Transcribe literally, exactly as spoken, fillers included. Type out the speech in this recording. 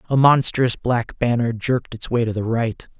A monstrous black banner jerked its way to the right.